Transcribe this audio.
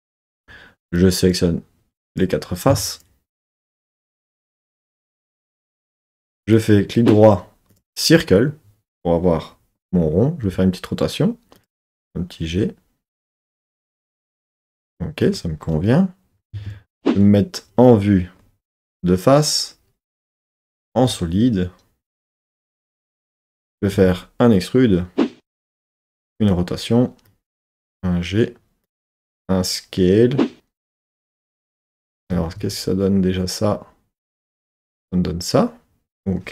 Je sélectionne les 4 faces. Je fais clic droit, Circle, pour avoir mon rond. Je vais faire une petite rotation, un petit G. Ok, ça me convient. Je vais me mettre en vue de face, en solide. Je vais faire un extrude, une rotation, un G, un scale. Alors, qu'est-ce que ça donne déjà ça? Ça me donne ça. Ok.